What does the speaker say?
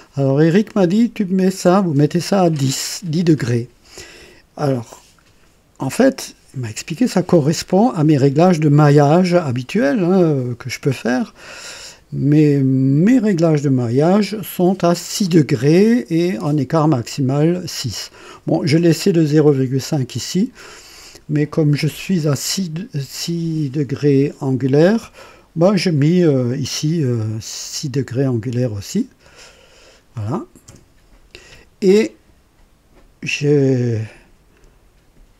Alors Eric m'a dit, vous mettez ça à 10 degrés. Alors, en fait, il m'a expliqué, ça correspond à mes réglages de maillage habituels que je peux faire. Mais mes réglages de maillage sont à 6 degrés et en écart maximal 6. Bon, j'ai laissé le 0,5 ici, mais comme je suis à 6 degrés angulaires, bah, j'ai mis ici 6 degrés angulaires aussi. Voilà. Et j'ai